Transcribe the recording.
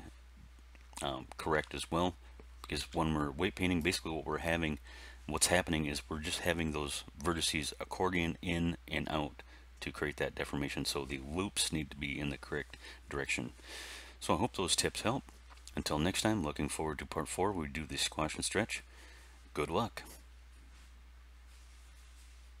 correct as well, because when we're weight painting, basically what's happening is we're just having those vertices accordion in and out to create that deformation, so the loops need to be in the correct direction. So I hope those tips help. Until next time, looking forward to part 4 where we do the squash and stretch. Good luck.